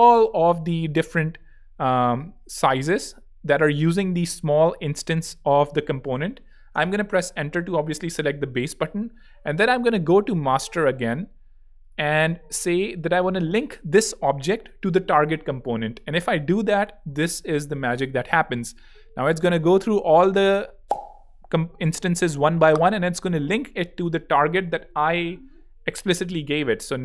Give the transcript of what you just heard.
all of the different sizes that are using the small instance of the component. I'm going to press enter to obviously select the base button, and then I'm going to go to master again and say that I want to link this object to the target component. And if I do that, this is the magic that happens. Now it's going to go through all the instances one by one, and it's going to link it to the target that I explicitly gave it. So